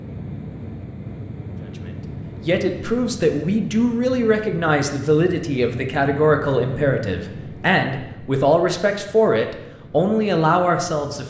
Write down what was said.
judgment. Yet it proves that we do really recognize the validity of the categorical imperative, and, with all respect for it, only allow ourselves a